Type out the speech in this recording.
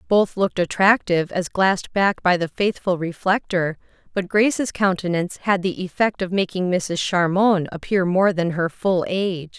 Both looked attractive as glassed back by the faithful reflector, but Grace's countenance had the effect of making Mrs. Charmont appear more than her full age.